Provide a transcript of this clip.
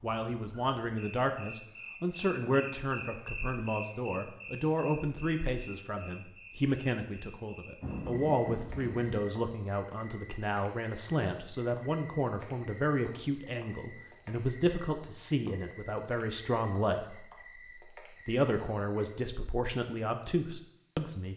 While he was wandering in the darkness, uncertain where to turn from Kapernaumov's door, a door opened 3 paces from him. He mechanically took hold of it. A wall with 3 windows looking out onto the canal ran aslant, so that one corner formed a very acute angle, and it was difficult to see in it without very strong light. The other corner was disproportionately obtuse.